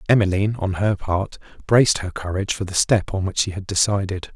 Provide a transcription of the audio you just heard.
Emmeline, on her part, braced her courage for the step on which she had decided.